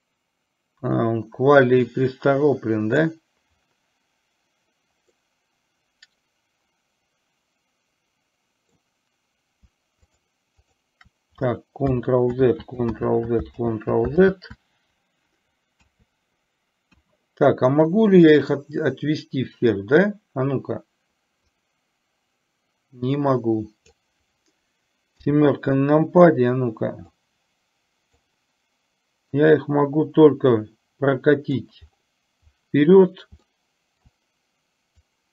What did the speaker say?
Он Квалий Престороплен, да? Так, Ctrl-Z, Ctrl-Z, Ctrl-Z. Так, а могу ли я их отвести всех, да? А ну-ка. Не могу. Семерка на нампаде, а ну-ка. Я их могу только прокатить вперед.